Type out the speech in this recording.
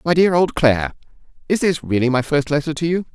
My dear old Claire, is this really my first letter to you?